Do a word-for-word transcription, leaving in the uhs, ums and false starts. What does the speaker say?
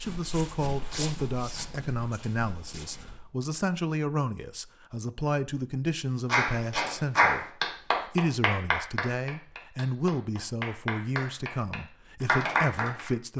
Much of the so-called orthodox economic analysis was essentially erroneous as applied to the conditions of the past century. It is erroneous today and will be so for years to come if it ever fits the